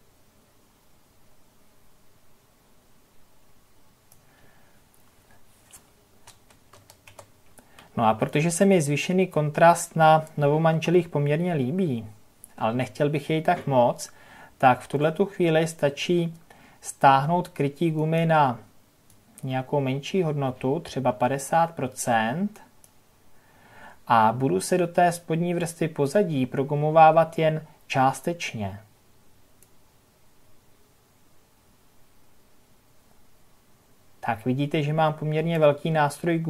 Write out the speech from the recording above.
No a protože se mi zvýšený kontrast na novomanželích poměrně líbí, ale nechtěl bych jej tak moc, tak v tuhletu chvíli stačí stáhnout krytí gumy na nějakou menší hodnotu, třeba 50%, a budu se do té spodní vrstvy pozadí progumovávat jen částečně. Tak vidíte, že mám poměrně velký nástroj